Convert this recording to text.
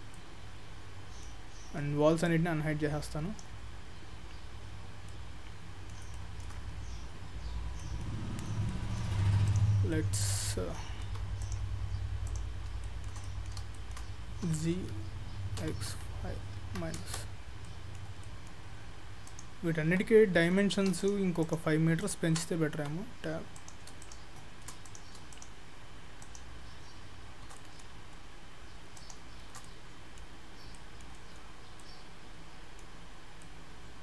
And walls అన్నిటిని అన్హైడ్ చేసేస్తాను. Let's ZX5 minus వీటన్నిటికీ డైమెన్షన్స్ ఇంకొక 5 meters పెంచితే బెటర్ ఏమో. ట్యాబ్